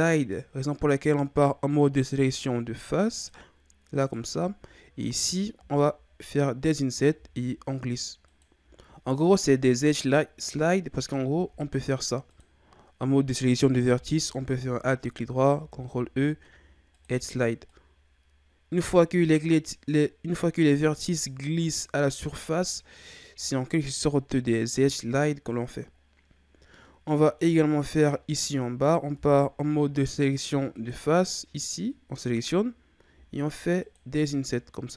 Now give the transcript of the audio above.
side, raison pour laquelle on part en mode de sélection de face, là comme ça. Et ici, on va faire des insets et on glisse. En gros, c'est des edge slide parce qu'en gros, on peut faire ça. En mode de sélection de vertice, on peut faire Alt et clic droit, CTRL E, edge slide. Une fois que les vertices glissent à la surface, c'est en quelque sorte des edge slide que l'on fait. On va également faire ici en bas, on part en mode de sélection de face, ici, on sélectionne et on fait des insets comme ça.